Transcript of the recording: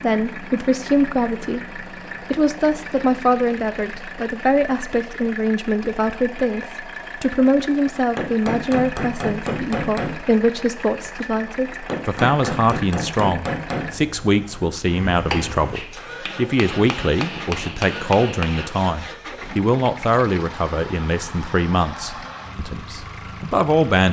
Then it resumed gravity. It was thus that my father endeavoured, by the very aspect and arrangement of outward things, to promote in himself the imaginary presence of the epoch in which his thoughts delighted. For Fowler's hearty and strong, 6 weeks will see him out of his trouble. If he is weakly, or should take cold during the time, he will not thoroughly recover in less than 3 months. Above all, Bantam,